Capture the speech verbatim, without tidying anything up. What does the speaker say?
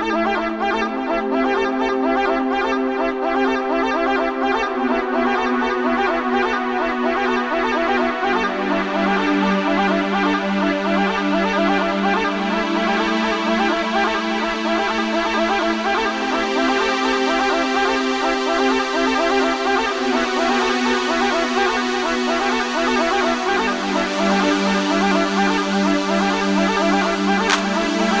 (no speech)